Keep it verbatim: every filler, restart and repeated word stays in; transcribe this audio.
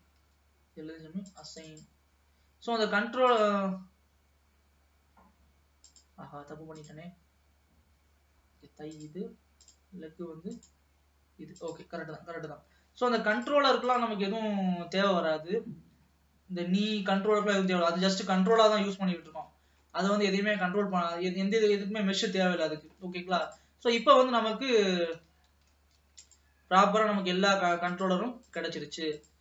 எழுதணும் assign. So அந்த control ஆஹா தப்பு பண்ணிட்டேனே. தை இது லெக் வந்து இது ஓகே கரெக்ட் தான் கரெக்ட் தான். ஸோ அந்த கண்ட்ரோலருக்குலாம் நமக்கு எதுவும் தேவை வராது. இந்த நீ கண்ட்ரோலருக்குலாம் எதுவும் தேவை, அது ஜஸ்ட் கண்ட்ரோலாக தான் யூஸ் பண்ணிக்கிட்டு இருக்கோம். அதை வந்து எதையுமே கண்ட்ரோல் பண்ண எந்த எதுக்குமே மெஷ் தேவையில்லை அதுக்கு. ஓகேங்களா. ஸோ இப்போ வந்து நமக்கு ப்ராப்பராக நமக்கு எல்லா கண்ட்ரோலரும் கிடைச்சிருச்சு.